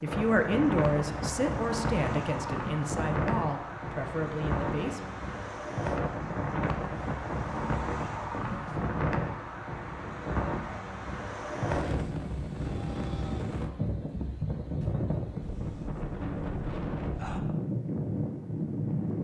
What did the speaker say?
If you are indoors, sit or stand against an inside wall, preferably in the basement.